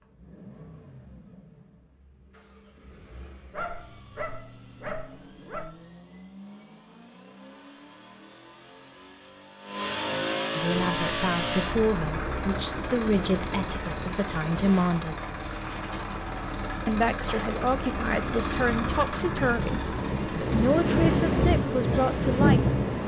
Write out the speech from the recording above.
The elaborate bows before her reached the rigid etiquette of the time demanded. And Baxter had occupied was turned topsy-turvy. No trace of Dick was brought to light,